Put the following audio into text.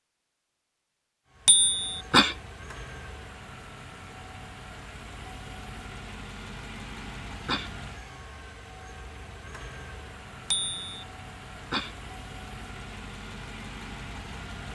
(no speech)